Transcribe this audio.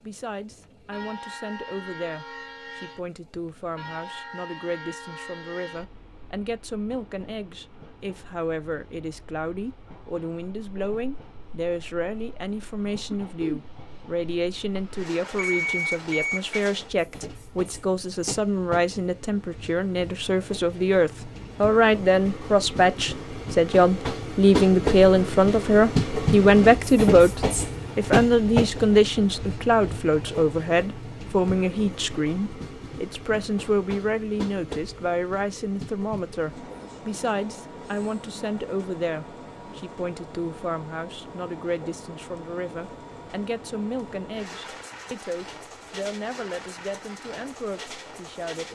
Besides, I want to send over there, she pointed to a farmhouse, not a great distance from the river, and get some milk and eggs. If, however, it is cloudy, or the wind is blowing, there is rarely any formation of dew. Radiation into the upper regions of the atmosphere is checked, which causes a sudden rise in the temperature near the surface of the earth. Alright then, Crosspatch, said Jan. Leaving the pail in front of her, he went back to the boat. If under these conditions a cloud floats overhead, forming a heat screen, its presence will be readily noticed by a rise in the thermometer. Besides, I want to send over there, she pointed to a farmhouse, not a great distance from the river, and get some milk and eggs. Hey Toad, they'll never let us get into Antwerp, he shouted.